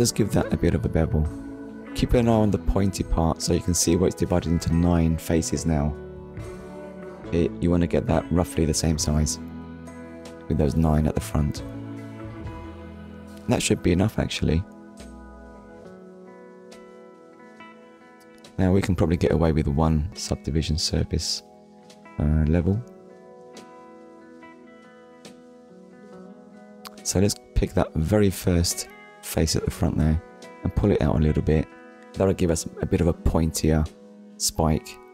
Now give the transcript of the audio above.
Let's give that a bit of a bevel. Keep an eye on the pointy part so you can see where it's divided into 9 faces now. Okay, you want to get that roughly the same size, with those 9 at the front. That should be enough actually. Now we can probably get away with 1 subdivision surface level. So let's pick that very first face at the front there and pull it out a little bit. That'll give us a bit of a pointier spike